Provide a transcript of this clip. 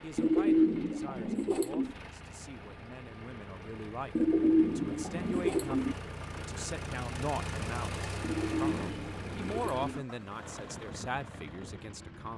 He is a writer who desires to go orphans to see what men and women are really like, to extenuate nothing, to set down naught and malice. He more often than not sets their sad figures against a common